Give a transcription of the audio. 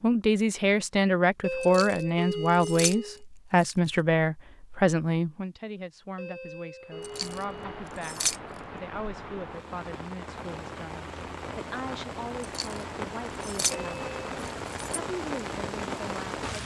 "Won't Daisy's hair stand erect with horror at Nan's wild ways?" asked Mr. Bear, presently, when Teddy had swarmed up his waistcoat and Rob up his back, for they always flew at their father the minute school was done. "But I shall always call it the white way of life. Happy years are made so much that